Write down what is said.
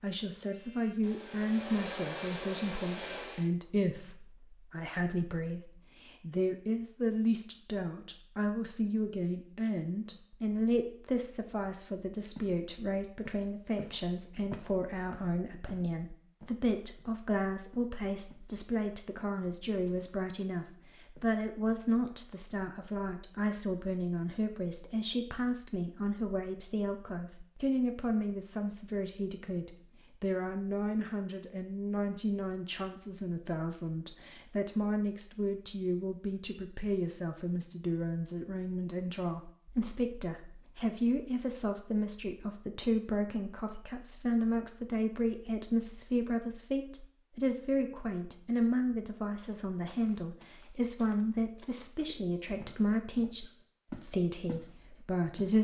I shall satisfy you and myself on certain points, and if," I hardly breathed, "there is the least doubt, I will see you again, and let this suffice for the dispute raised between the factions and for our own opinion." The bit of glass or paste displayed to the coroner's jury was bright enough, but it was not the star of light I saw burning on her breast as she passed me on her way to the alcove. Turning upon me with some severity, he declared, "There are 999 chances in 1,000 that my next word to you will be to prepare yourself for Mr. Durand's arraignment and trial." "Inspector, have you ever solved the mystery of the 2 broken coffee cups found amongst the debris at Mrs. Fairbrother's feet? It is very quaint, and among the devices on the handle is one that especially attracted my attention," said he. "But it is